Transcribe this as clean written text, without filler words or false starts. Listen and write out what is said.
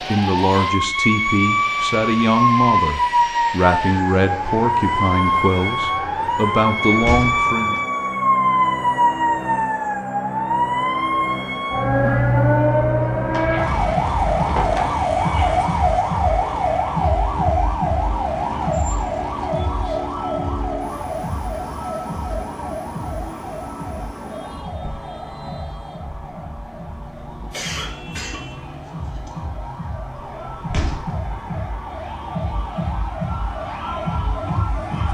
In the largest teepee sat a young mother, wrapping red porcupine quills about the long fringe.